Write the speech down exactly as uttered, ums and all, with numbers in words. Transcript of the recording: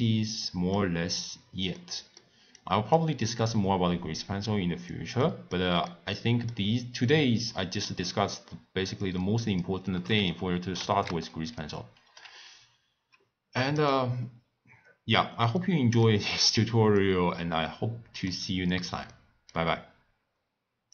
is more or less it. I'll probably discuss more about the grease pencil in the future, but uh, I think these today's I just discussed basically the most important thing for you to start with grease pencil. And uh, yeah, I hope you enjoyed this tutorial, and I hope to see you next time. Bye bye.